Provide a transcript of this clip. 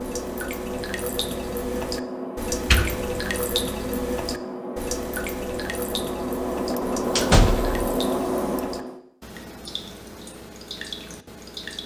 (no speech)